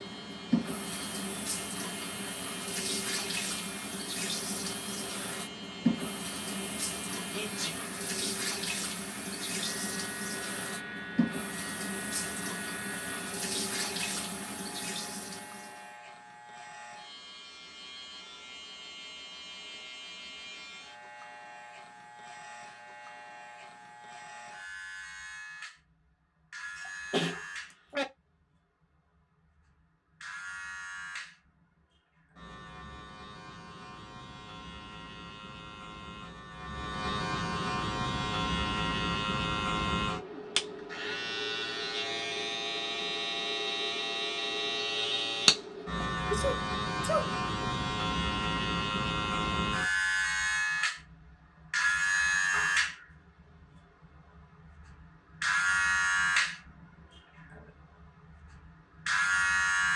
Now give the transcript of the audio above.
(no speech)